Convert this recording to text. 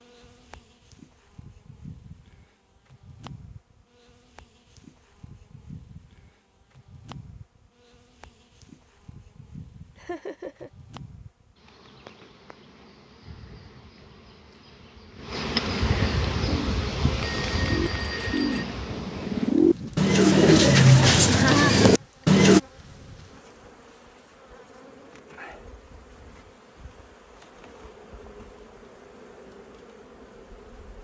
(no speech)